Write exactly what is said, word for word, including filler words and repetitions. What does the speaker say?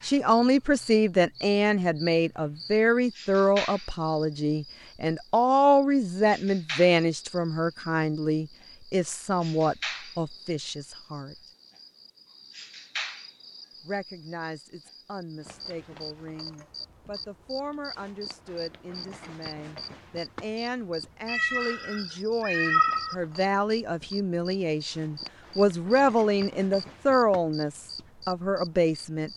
She only perceived that Anne had made a very thorough apology, and all resentment vanished from her kindly, if somewhat officious heart. Recognized its unmistakable ring, but the former understood in dismay that Anne was actually enjoying her valley of humiliation, was reveling in the thoroughness of her abasement,